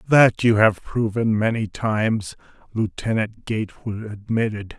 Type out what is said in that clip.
That you have proven many times, Lieutenant Gatewood admitted.